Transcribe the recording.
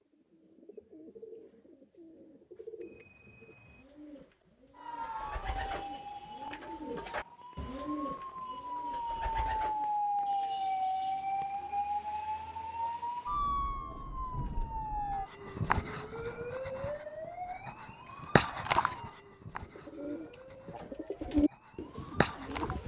(no speech)